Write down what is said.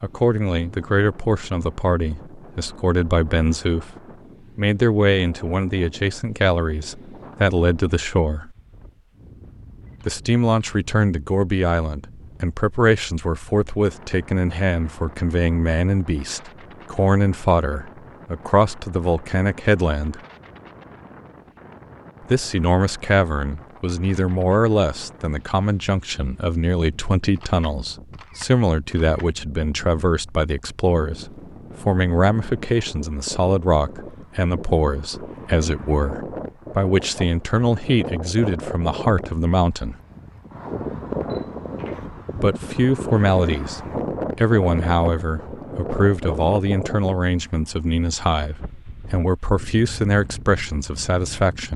Accordingly, the greater portion of the party, escorted by Ben Zoof, made their way into one of the adjacent galleries that led to the shore. The steam launch returned to Gourbi Island, and preparations were forthwith taken in hand for conveying man and beast, corn and fodder, across to the volcanic headland. This enormous cavern was neither more or less than the common junction of nearly 20 tunnels, similar to that which had been traversed by the explorers, forming ramifications in the solid rock and the pores, as it were, by which the internal heat exuded from the heart of the mountain. But few formalities. Everyone, however, approved of all the internal arrangements of Nina's hive, and were profuse in their expressions of satisfaction